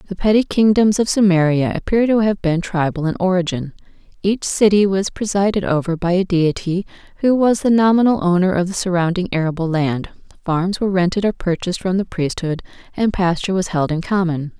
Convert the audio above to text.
The petty kingdoms of Sumeria appear to have been tribal in origin. Each city was presided over by a deity who was the nominal owner of the surrounding arable land. Farms were rented or purchased from the priesthood, and pasture was held in common.